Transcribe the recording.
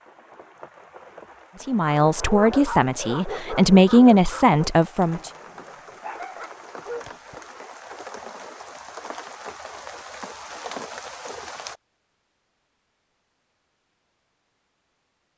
20 miles toward Yosemite and making an ascent of from